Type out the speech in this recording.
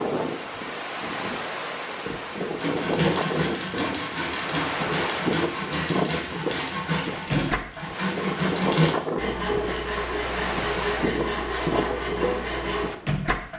(no speech)